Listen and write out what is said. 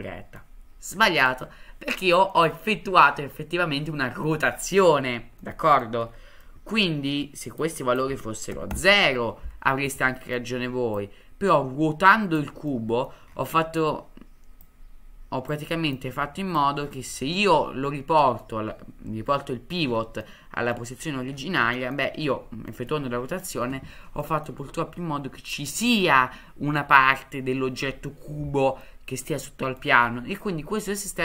diretta. Sbagliato, perché io ho effettuato effettivamente una rotazione, d'accordo? Quindi se questi valori fossero 0 avreste anche ragione voi, però ruotando il cubo ho praticamente fatto in modo che se io lo riporto il pivot alla posizione originaria, beh, io effettuando la rotazione ho fatto purtroppo in modo che ci sia una parte dell'oggetto cubo che stia sotto al piano, e quindi questo sistema